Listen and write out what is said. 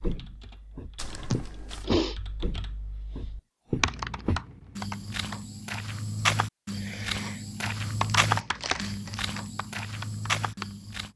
(no speech)